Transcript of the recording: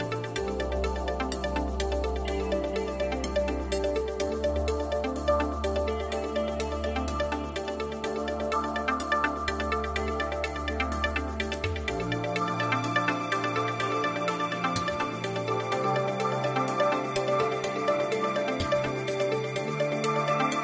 (no speech)